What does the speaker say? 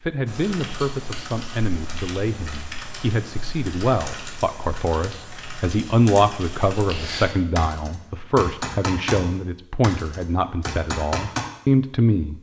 If it had been the purpose of some enemy to delay him, he had succeeded well, thought Carthoris, as he unlocked the cover of the second dial, the first having shown that its pointer had not been set at all. It seemed to me